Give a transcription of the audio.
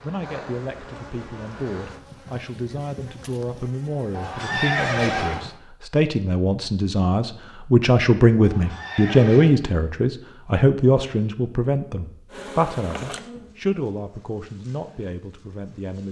When I get the elect of the people on board, I shall desire them to draw up a memorial for the King and Napiers, stating their wants and desires, which I shall bring with me. The Genoese territories, I hope the Austrians will prevent them. But, however, should all our precautions not be able to prevent the enemy